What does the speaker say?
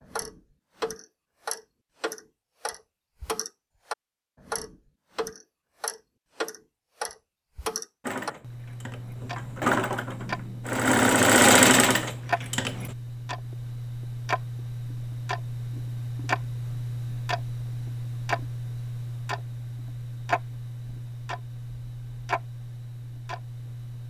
(no speech)